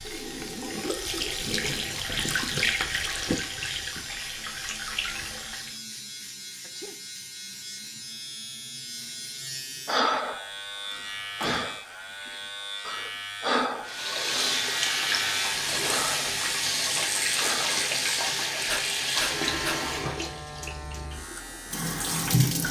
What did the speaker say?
(no speech)